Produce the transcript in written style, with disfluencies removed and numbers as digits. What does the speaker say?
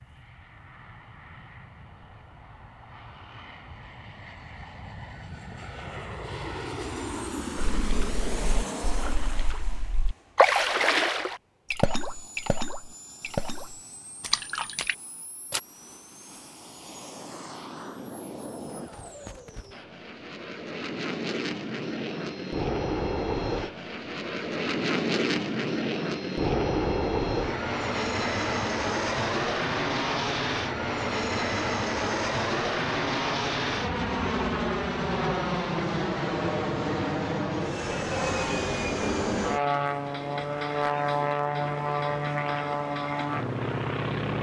(no speech)